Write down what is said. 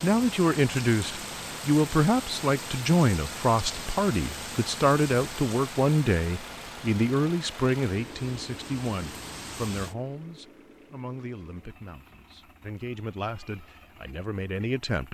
Now that you are introduced, you will perhaps like to join a frost party that started out to work one day in the early spring of 1861 from their homes among the Olympic Mountains. Engagement lasted. I never made any attempt